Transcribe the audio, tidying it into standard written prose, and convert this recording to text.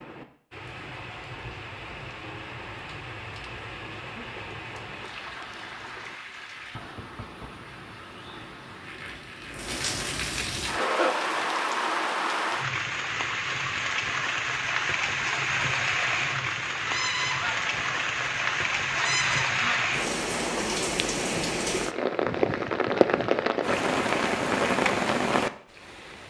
(no speech)